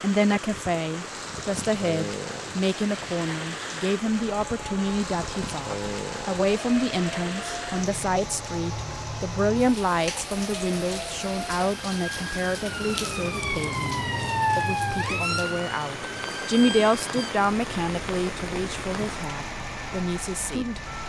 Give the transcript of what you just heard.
And then a cafe, just ahead, making a corner, gave him the opportunity that he thought. Away from the entrance, on the side street, the brilliant lights from the windows shone out on a comparatively deserted pavement, but with people on their way out. Jimmie Dale stooped down mechanically to reach for his hat beneath his seat.